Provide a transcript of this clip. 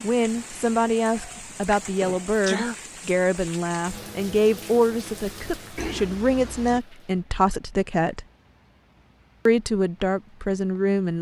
When somebody asked about the yellow bird, Garabin laughed and gave orders that the cook should wring its neck and toss it to the cat. Hurried to a dark prison room and